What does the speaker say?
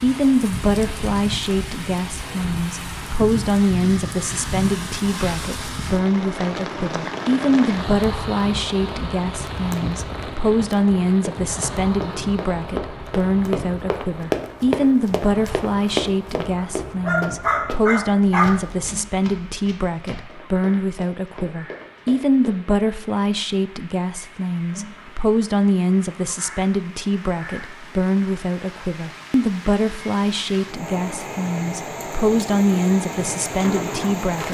Even the butterfly-shaped gas flames posed on the ends of the suspended T-bracket burned without a quiver. Even the butterfly-shaped gas flames posed on the ends of the suspended T-bracket burned without a quiver. Even the butterfly-shaped gas flames posed on the ends of the suspended T-bracket burned without a quiver. Even the butterfly-shaped gas flames posed on the ends of the suspended T-bracket burned without a quiver. The butterfly-shaped gas flames posed on the ends of the suspended T-bracket